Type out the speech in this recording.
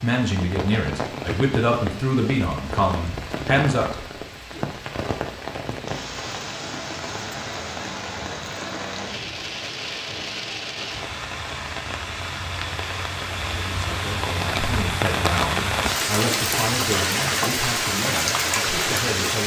Managing to get near it, I whipped it up and threw the beat on, calling, "Hands up!" I left the final building, we passed the